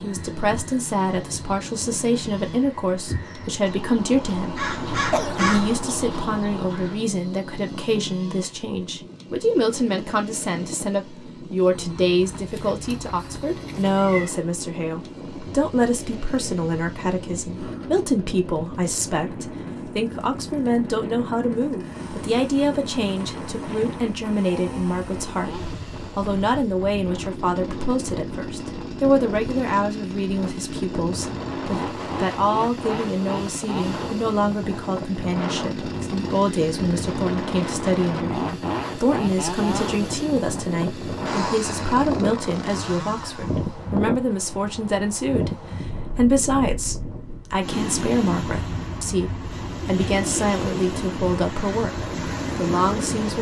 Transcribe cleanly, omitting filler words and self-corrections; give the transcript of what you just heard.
He was depressed and sad at this partial cessation of an intercourse which had become dear to him, and he used to sit pondering over the reason that could have occasioned this change. Would you Milton men condescend to send up your today's difficulty to Oxford? No, said Mr. Hale. Don't let us be personal in our catechism. Milton people, I suspect, think Oxford men don't know how to move. But the idea of a change took root and germinated in Margaret's heart, although not in the way in which her father proposed it at first. There were the regular hours of reading with his pupils, but that all giving and no receiving could no longer be called companionship, as in the old days when Mr. Thornton came to study in her. Thornton is coming to drink tea with us tonight, and he is as proud of Milton as you of Oxford. Remember the misfortunes that ensued. And besides, I can't spare Margaret. See, and began silently to fold up her work. The long seams